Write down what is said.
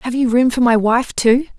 Have you room for my wife too?